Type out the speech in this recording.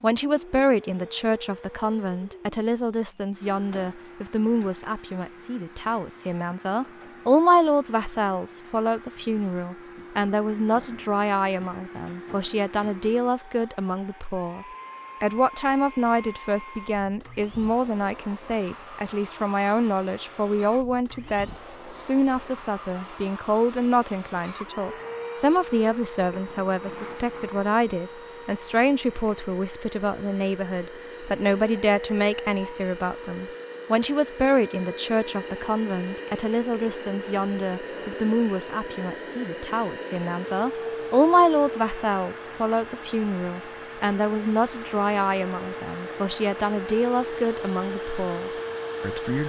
When she was buried in the church of the convent, at a little distance yonder, if the moon was up you might see the towers here, ma'amselle, all my lord's vassals followed the funeral, and there was not a dry eye among them, for she had done a deal of good among the poor. At what time of night it first began is more than I can say, at least from my own knowledge, for we all went to bed soon after supper, being cold and not inclined to talk. Some of the other servants, however, suspected what I did, and strange reports were whispered about the neighbourhood, but nobody dared to make any stir about them. When she was buried in the church of the convent, at a little distance yonder, if the moon was up you might see the towers here, ma'amselle, all my lord's vassals followed the funeral, and there was not a dry eye among them, for she had done a deal of good among the poor.